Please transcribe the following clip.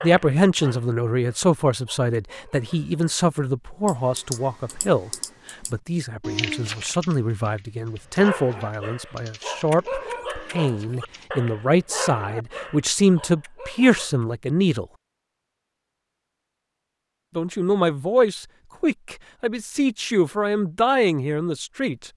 The apprehensions of the notary had so far subsided that he even suffered the poor horse to walk uphill. But these apprehensions were suddenly revived again with tenfold violence by a sharp pain in the right side, which seemed to pierce him like a needle. "Don't you know my voice? Quick, I beseech you, for I am dying here in the street."